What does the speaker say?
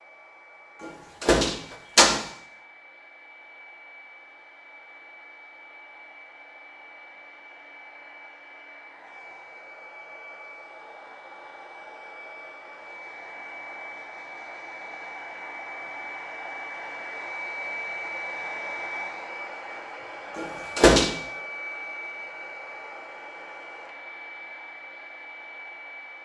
(no speech)